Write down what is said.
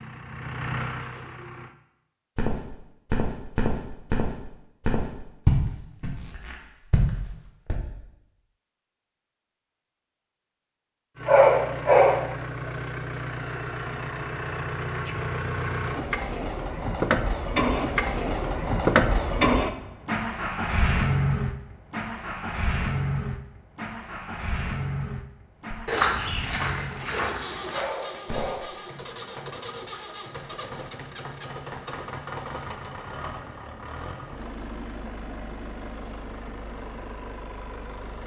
(no speech)